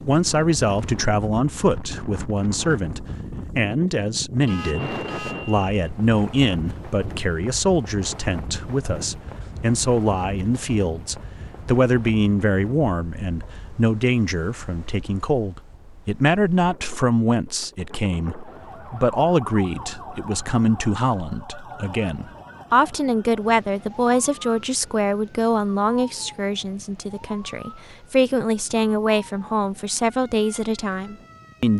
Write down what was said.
Once I resolved to travel on foot with one servant, and, as many did, lie at no inn, but carry a soldier's tent with us, and so lie in the fields, the weather being very warm, and no danger from taking cold. It mattered not from whence it came, but all agreed it was coming to Holland again. Often in good weather, the boys of George's Square would go on long excursions into the country, frequently staying away from home for several days at a time.